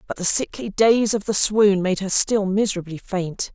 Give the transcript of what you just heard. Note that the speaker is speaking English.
but the sickly daze of the swoon made her still miserably faint.